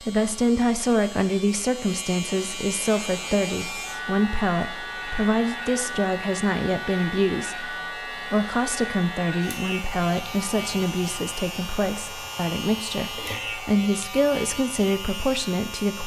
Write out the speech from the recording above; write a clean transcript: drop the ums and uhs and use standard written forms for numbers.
The best antipsoric under these circumstances is sulfur 30, 1 pellet, provided this drug has not yet been abused, or causticum 30, 1 pellet, if such an abuse has taken place, added mixture, and his skill is considered proportionate to the